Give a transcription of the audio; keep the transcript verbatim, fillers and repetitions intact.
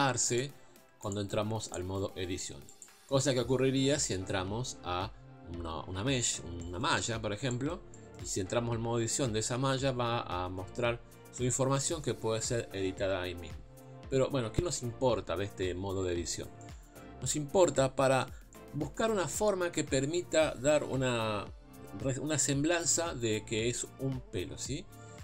cuando entramos al modo edición. Cosa que ocurriría si entramos a una, una mesh, una malla por ejemplo. Y si entramos al modo edición de esa malla va a mostrar su información que puede ser editada ahí mismo. Pero bueno, ¿qué nos importa de este modo de edición? Nos importa para buscar una forma que permita dar una, una semblanza de que es un pelo, ¿sí?